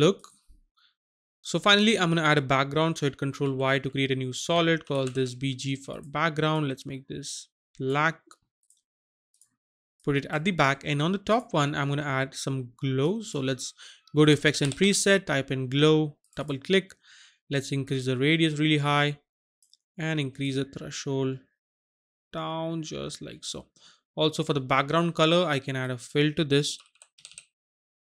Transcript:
look. So finally, I'm going to add a background. So hit Ctrl Y to create a new solid, call this BG for background. Let's make this black, put it at the back, and on the top one, I'm going to add some glow. So let's go to effects and preset, type in glow, double click. Let's increase the radius really high and increase the threshold down just like so. Also for the background color, I can add a fill to this.